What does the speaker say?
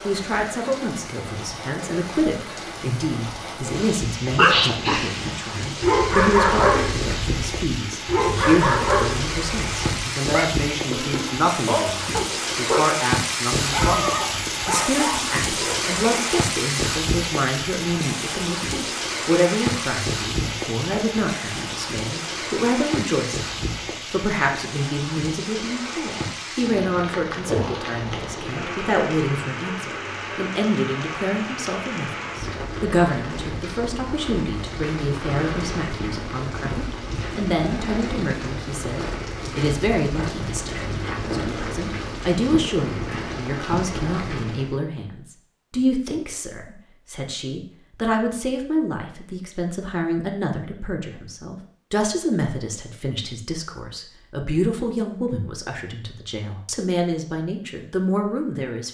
He was tried several months ago for this offense and acquitted. Indeed, his innocence may have helped him in the trial, but he was brought to the king's fees. Here he was If imagination includes nothing in his life, his heart acts nothing wrong. The spirit acts and loves just the individual's mind certainly meet with the movement. Whatever you try to do, therefore, I would not have you dismay, but rather rejoice in it. For perhaps it may be the means of making you clear. He ran on for a considerable time in this camp without waiting for an answer, and ended in declaring himself a witness. The governor took the first opportunity to bring the affair of Miss Matthews upon the crowd, and then, turning to Merton, he said, "It is very lucky this time it happens to be present. I do assure you, madam, your cause cannot be in abler hands." "Do you think, sir," said she, "that I would save my life at the expense of hiring another to perjure himself?" Just as the Methodist had finished his discourse, a beautiful young woman was ushered into the jail. As a man is by nature, the more room there is